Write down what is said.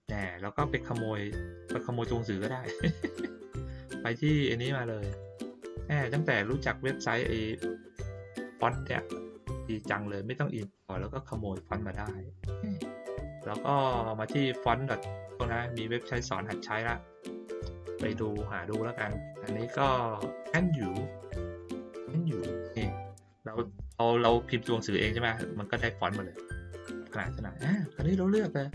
แต่เราก็ไปขโมยตัวหนังสือก็ได้ ไปที่อันนี้มาเลยตั้งแต่รู้จักเว็บไซต์ฟอนต์เนี่ยดีจังเลยไม่ต้องอินพอร์ตแล้วก็ขโมยฟอนต์มาได้ แล้วก็มาที่ฟอนต์นะมีเว็บไซต์สอนหัดใช้ละไปหาดูแล้วกันอันนี้ก็แอนยูนี่เราพิมพ์ตัวหนังสือเองใช่ไหมมันก็ได้ฟอนต์มาเลยขนาดขนาดคราวนี้เราเลือกเลย